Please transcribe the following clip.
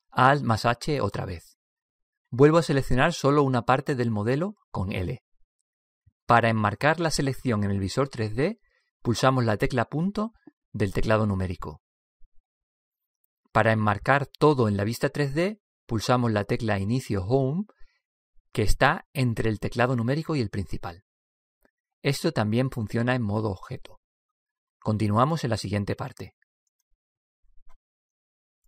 Alt más H otra vez. Vuelvo a seleccionar solo una parte del modelo con L. Para enmarcar la selección en el visor 3D, pulsamos la tecla punto del teclado numérico. Para enmarcar todo en la vista 3D, pulsamos la tecla inicio Home, que está entre el teclado numérico y el principal. Esto también funciona en modo objeto. Continuamos en la siguiente parte.